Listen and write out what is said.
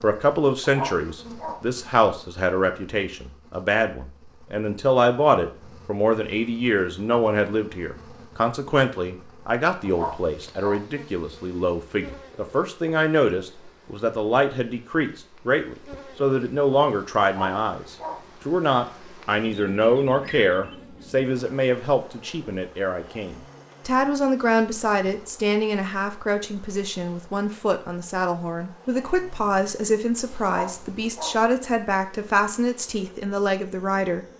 For a couple of centuries, this house has had a reputation, a bad one, and until I bought it, for more than 80 years, no one had lived here. Consequently, I got the old place at a ridiculously low figure. The first thing I noticed was that the light had decreased greatly, so that it no longer tried my eyes. True or not, I neither know nor care, save as it may have helped to cheapen it ere I came. Tad was on the ground beside it, standing in a half-crouching position with one foot on the saddle horn. With a quick pause, as if in surprise, the beast shot its head back to fasten its teeth in the leg of the rider.